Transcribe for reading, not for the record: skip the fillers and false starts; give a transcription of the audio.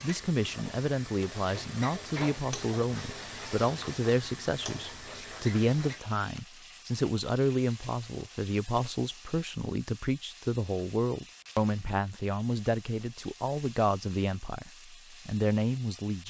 This commission evidently applies not to the apostles only, but also to their successors, to the end of time, since it was utterly impossible for the apostles personally to preach to the whole world. The Roman Pantheon was dedicated to all the gods of the empire, and their name was Legion.